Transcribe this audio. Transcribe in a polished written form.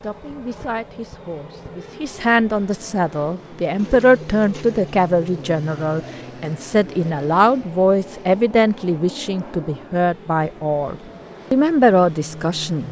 Stopping beside his horse, with his hand on the saddle, the Emperor turned to the cavalry general and said in a loud voice, evidently wishing to be heard by all: "Remember our discussion.